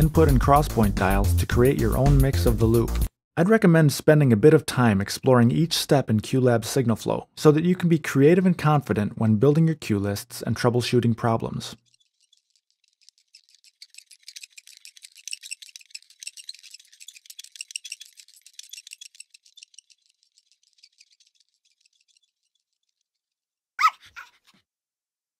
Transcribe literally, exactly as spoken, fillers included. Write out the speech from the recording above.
input and crosspoint dials to create your own mix of the loop. I'd recommend spending a bit of time exploring each step in QLab's signal flow so that you can be creative and confident when building your cue lists and troubleshooting problems.